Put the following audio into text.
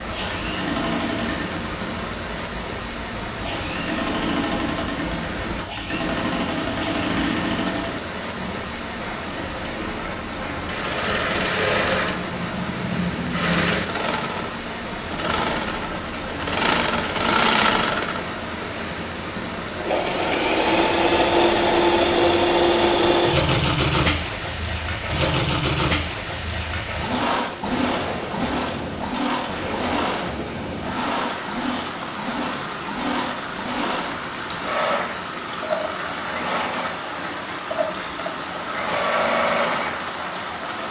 (no speech)